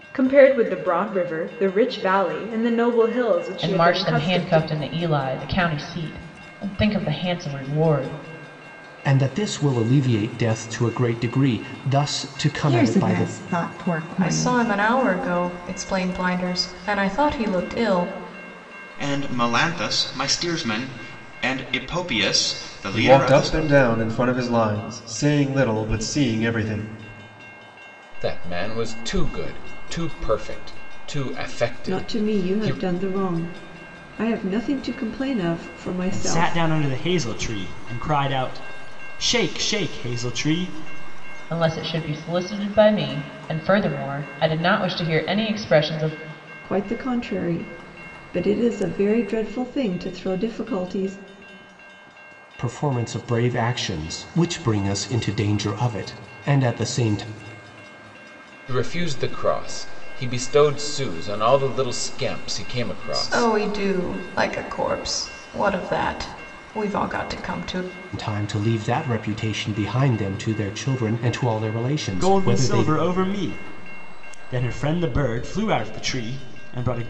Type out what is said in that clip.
Compared with the broad river, the rich valley, and the noble hills which she had been accustomed to. And marched them handcuffed into Ely, the county seat. And think of the handsome reward. And that this will alleviate death to a great degree, thus to come at it by the... thought poor Quinn. I saw him an hour ago, explained Blinders, and I thought he looked ill. And Melanthus, my steersman, and Epopius, the leader of... He walked up and down in front of his lines, saying little but seeing everything. That man was too good, too perfect, too affected. Not to me, you have done the wrong. I have nothing to complain of for myself. And sat down under the hazel tree and cried out, "Shake, shake, hazel tree!" Unless it should be solicited by me, and furthermore, I did not wish to hear any expressions of... Quite the contrary. But it is a very dreadful thing to throw difficulties. Performance of brave actions, which bring us into danger of it, and at the same time... He refused the cross. He bestowed sous on all the little scamps he came across. Oh, we do, like a corpse. What of that? We've all got to come to... Time to leave that reputation behind them to their children and to all their relations. Gold and silver over me. Then her friend the bird flew out of the tree and brought a